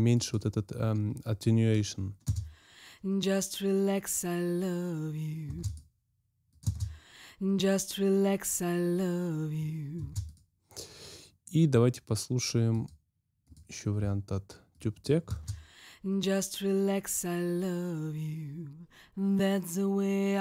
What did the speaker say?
меньше вот этот attenuation. Just relax, I love you. Just relax, I love you. И давайте послушаем еще вариант от TubeTech. Just relax, I love you. That's the way